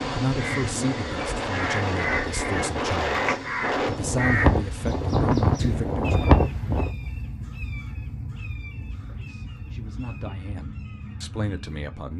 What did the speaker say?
Now the first sympathist finally generated this fearsome charge, but the sound had the effect of bringing the two victims around. She was not Diane. Explain it to me upon